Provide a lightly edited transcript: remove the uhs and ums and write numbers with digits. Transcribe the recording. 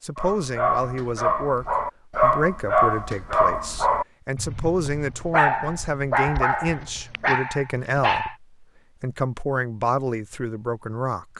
Supposing, while he was at work, a breakup were to take place, and supposing the torrent, once having gained an inch, were to take an ell, and come pouring bodily through the broken rock.